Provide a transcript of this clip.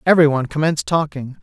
Everyone commenced talking,